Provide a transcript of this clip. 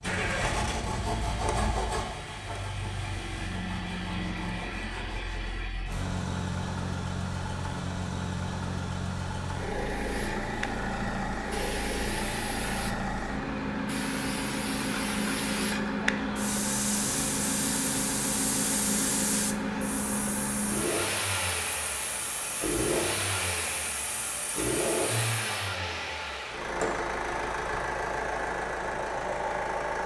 (no speech)